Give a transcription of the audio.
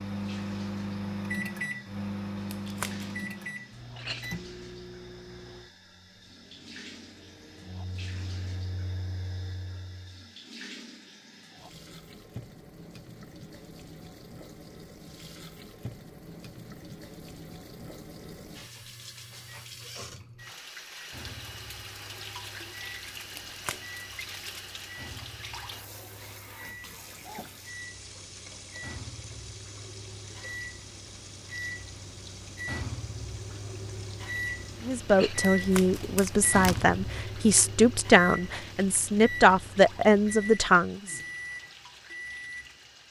His boat till he was beside them. He stooped down and snipped off the ends of the tongues.